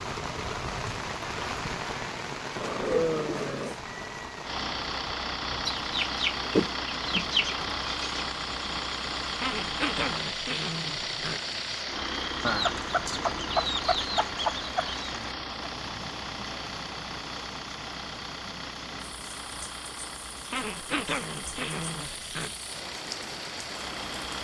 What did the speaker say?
(no speech)